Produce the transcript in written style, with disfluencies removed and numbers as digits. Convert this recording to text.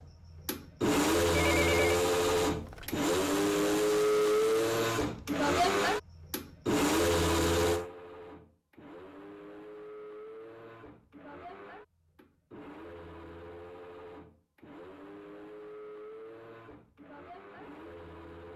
(no speech)